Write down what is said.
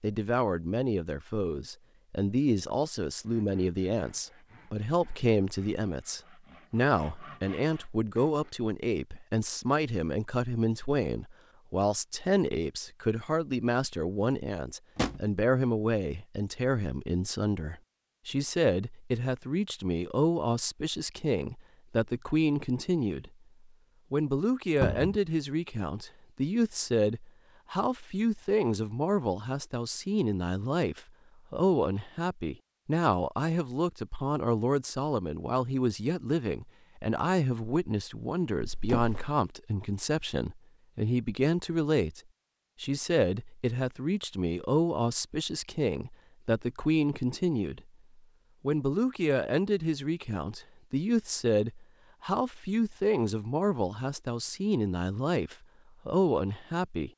They devoured many of their foes, and these also slew many of the ants. But help came to the emmets. Now an ant would go up to an ape and smite him and cut him in twain, whilst 10 apes could hardly master one ant, and bear him away and tear him in sunder. She said, "It hath reached me, O auspicious king," that the queen continued. When Bulukiya ended his recount, the youth said, "How few things of marvel hast thou seen in thy life, O unhappy! Now I have looked upon our Lord Solomon while he was yet living, and I have witnessed wonders beyond compt and conception." And he began to relate. She said, "It hath reached me, O auspicious king," that the queen continued. When Bulukiya ended his recount, the youth said, "How few things of marvel hast thou seen in thy life, O unhappy!